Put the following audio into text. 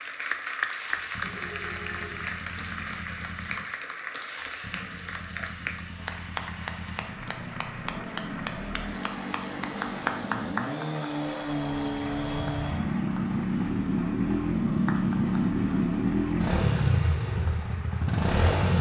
(no speech)